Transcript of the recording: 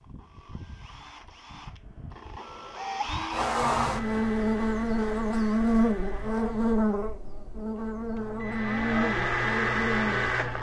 (no speech)